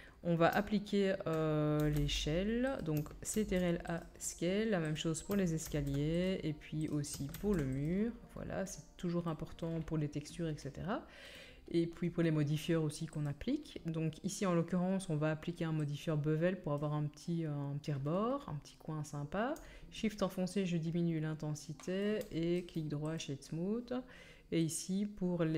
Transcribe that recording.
On va appliquer l'échelle, donc CTRL à scale, la même chose pour les escaliers et puis aussi pour le mur. Voilà, c'est toujours important pour les textures, etc. Et puis pour les modifieurs aussi qu'on applique. Donc ici en l'occurrence, on va appliquer un modifieur bevel pour avoir un petit rebord, un petit coin sympa. Shift enfoncé, je diminue l'intensité et clic droit Shade Smooth. Et ici pour